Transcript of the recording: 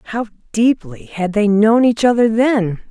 How deeply had they known each other then?